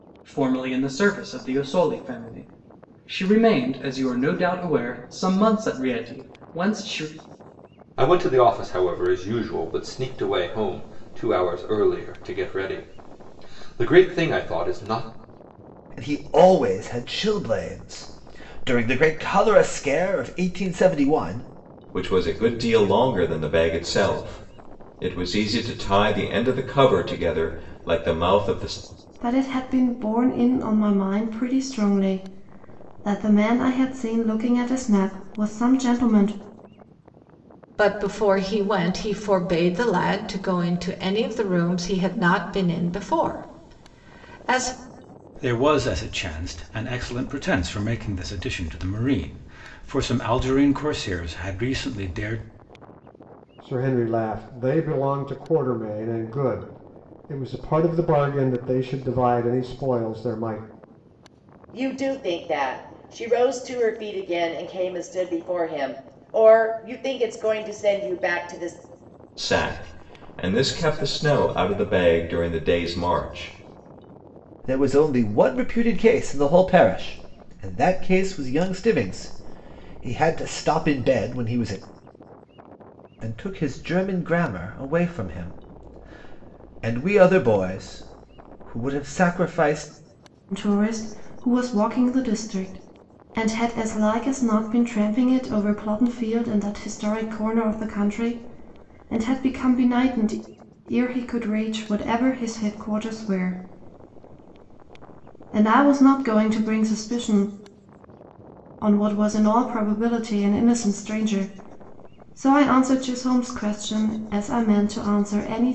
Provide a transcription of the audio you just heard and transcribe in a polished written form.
formerly in the service of the Osoli family. She remained, as you are no doubt aware, some months at Rieti, whence she... I went to the office, however, as usual, but sneaked away home 2 hours earlier to get ready. The great thing, I thought, is not... And he always had chilblains. During the great cholera scare of 1871... which was a good deal longer than the bag itself. It was easy to tie the end of the cover together like the mouth of the... But it had been borne in on my mind pretty strongly that the man I had seen looking at his map was some gentleman. But before he went, he forbade the lad to go into any of the rooms he had not been in before. As there was, as it chanced, an excellent pretence for making this addition to the marine, for some Algerine corsairs had recently dared... Sir Henry laughed. They belonged to Quatermain, and good. It was a part of the bargain that they should divide any spoils there might. You do think that? She rose to her feet again and came and stood before him. Or you think it's going to send you back to this... sack, and this kept the snow out of the bag during the day's march. There was only one reputed case in the whole parish, and that case was young Stivings. He had to stop in bed when he was at... and took his German grammar away from him. And we other boys, who would have sacrificed... tourist who was walking the district, and had as like as not been tramping it over Plodden Field and that historic corner of the country, and had become benighted ere he could reach whatever his headquarters were. And I was not going to bring suspicion on what was in all probability an innocent stranger. So I answered Chisholm's question as I meant to answer any